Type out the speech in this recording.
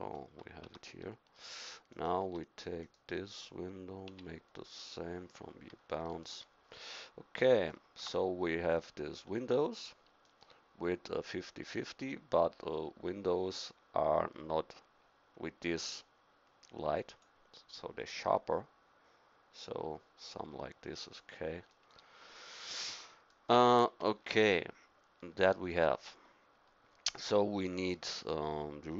So we have it here. Now we take this window, make the same from view bounds. Okay, so we have this windows with a 50-50, but windows are not with this light, so they're sharper. So some like this is okay. Okay, that we have. So we need the